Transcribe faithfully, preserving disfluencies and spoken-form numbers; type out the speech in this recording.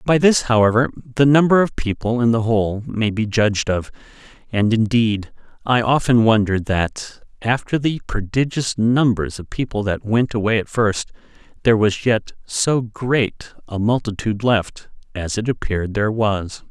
By this, however, the number of people in the whole may be judged of, and indeed, I often wondered that, after the prodigious numbers of people that went away at first, there was yet so great a multitude left, as it appeared there was.